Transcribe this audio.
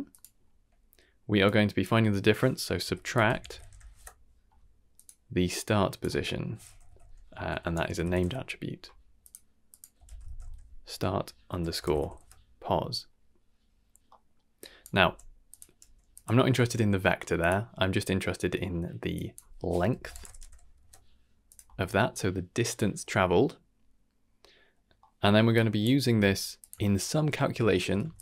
we are going to be finding the difference, so subtract the start position, and that is a named attribute. Start _ pos. Now, I'm not interested in the vector there, I'm just interested in the length of that, so the distance traveled. And then we're going to be using this in some calculation